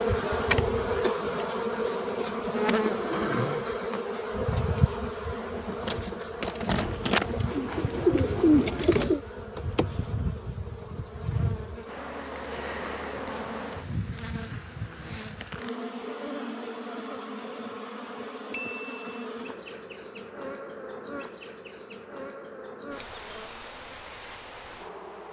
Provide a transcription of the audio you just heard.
(no speech)